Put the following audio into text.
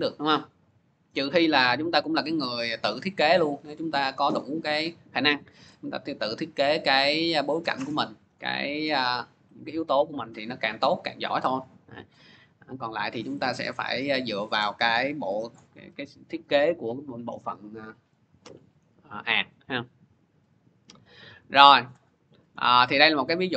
được, đúng không? Trừ khi là chúng ta cũng là cái người tự thiết kế luôn, nếu chúng ta có đủ cái khả năng chúng ta tự thiết kế cái bối cảnh của mình, cái yếu tố của mình thì nó càng tốt càng giỏi thôi. Còn lại thì chúng ta sẽ phải dựa vào cái thiết kế của bộ phận ad ha. Rồi thì đây là một cái ví dụ